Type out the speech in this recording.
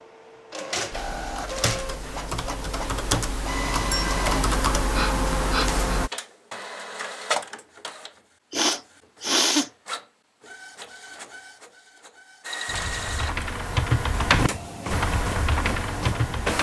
(no speech)